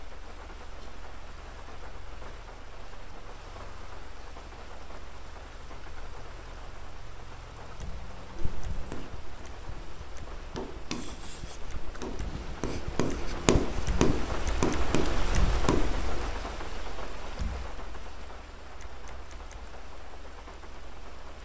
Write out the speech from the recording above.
(no speech)